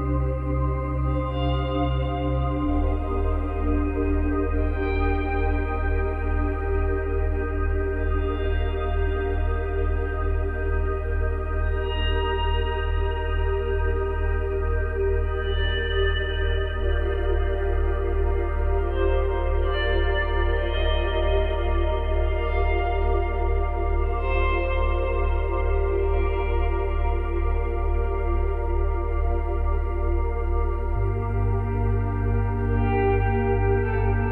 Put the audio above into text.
(no speech)